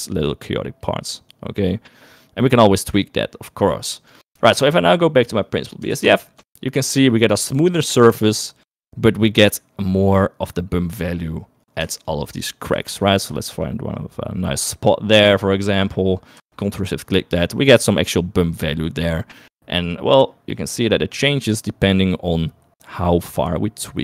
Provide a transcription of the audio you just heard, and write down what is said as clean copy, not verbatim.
little chaotic parts, okay? And we can always tweak that, of course. Right, so if I now go back to my principal BSDF, you can see we get a smoother surface, but we get more of the bump value at all of these cracks, right? So let's find one of a nice spot there, for example. Ctrl-Shift click that. We get some actual bump value there. And, well, you can see that it changes depending on how far we tweak